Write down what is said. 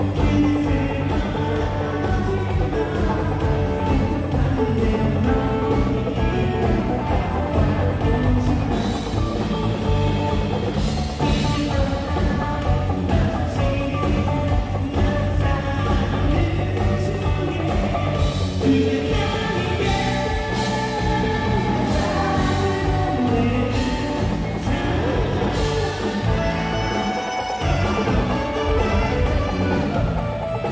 (no speech)